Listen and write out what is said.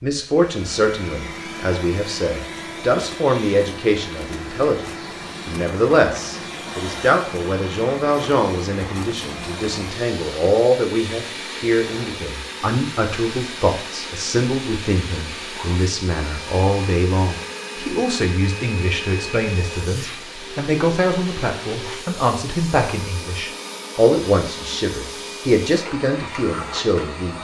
Misfortune certainly, as we have said, does form the education of the intelligence. Nevertheless, it is doubtful whether Jean Valjean was in a condition to disentangle all that we have here indicated. Unutterable thoughts assembled within him in this manner all day long. He also used English to explain this to them, and they got out on the platform and answered him back in English. All at once he shivered. He had just begun to feel the chill of heat.